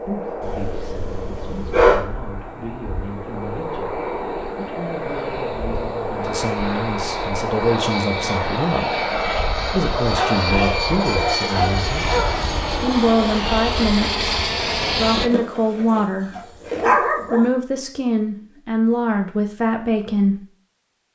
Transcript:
87 listeners download video link in the lecture. Which one of these are to someone else considerations of self-love is a question more curiously answered. Skim boil them 5 minutes. Drop into cold water. Remove the skin and lard with fat bacon.